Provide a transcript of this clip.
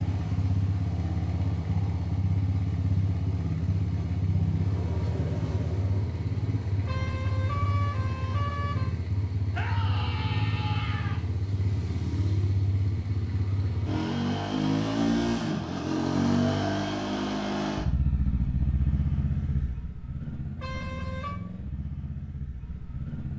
(no speech)